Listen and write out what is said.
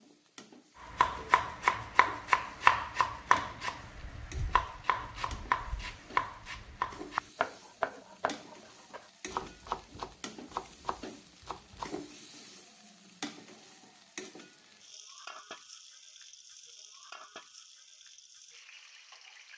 (no speech)